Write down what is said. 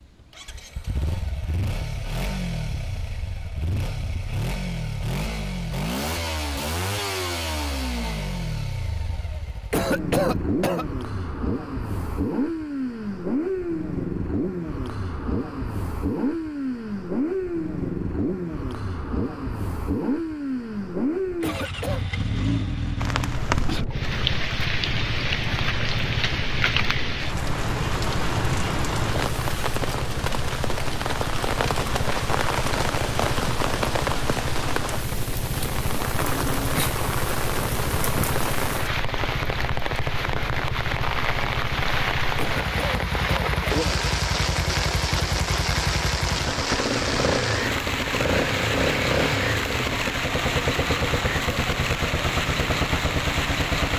(no speech)